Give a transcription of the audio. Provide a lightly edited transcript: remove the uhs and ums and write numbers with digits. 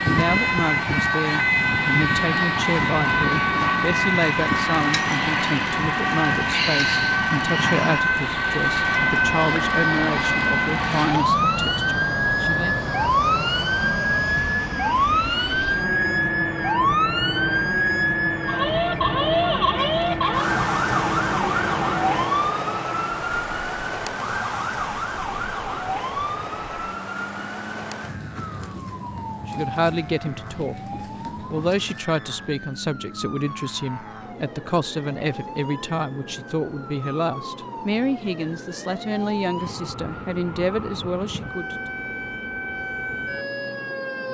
Velvet Mug was there and had taken a chair by her. Bessie lay back silent and content to look at Margaret's face and touch her articles of dress with a childish admiration of their fineness of texture. She leant She could hardly get him to talk. Although she tried to speak on subjects that would interest him, at the cost of an effort every time which she thought would be her last. Mary Higgins, the slatternly younger sister, had endeavoured as well as she could